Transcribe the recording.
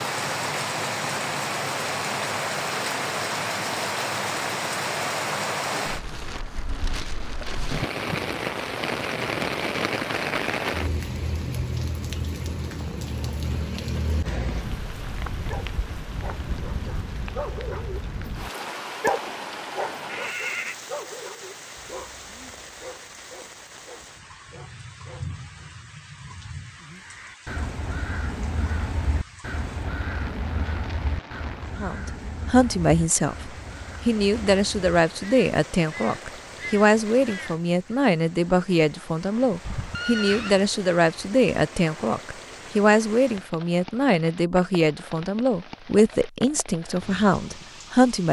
Hunting by himself. He knew that I should arrive today at 10 o'clock. He was waiting for me at 9 at the Barrière de Fontainebleau. He knew that I should arrive today at 10 o'clock. He was waiting for me at 9 at the Barrière de Fontainebleau, with the instinct of a hound, hunting by